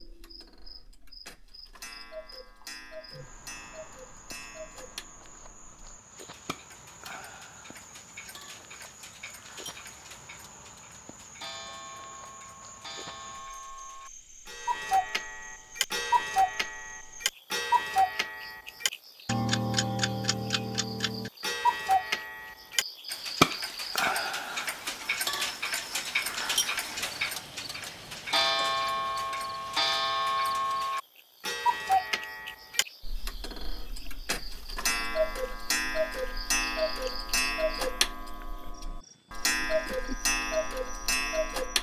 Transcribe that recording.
(no speech)